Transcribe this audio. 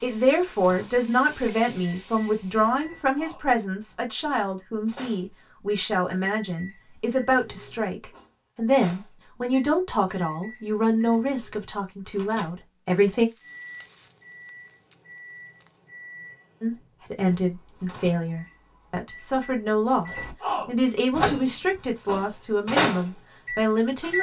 It therefore does not prevent me from withdrawing from his presence a child whom he, we shall imagine, is about to strike. And then, when you don't talk at all, you run no risk of talking too loud. Everything had ended in failure. That suffered no loss, and is able to restrict its loss to a minimum by limiting